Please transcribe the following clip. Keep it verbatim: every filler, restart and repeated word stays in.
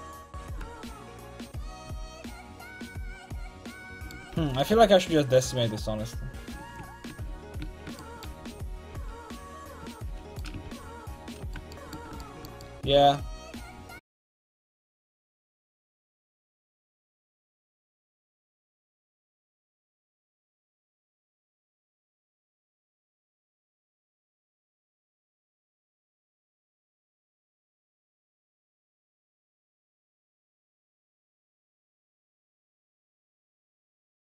Hmm, I feel like I should just decimate this, honestly. Yeah.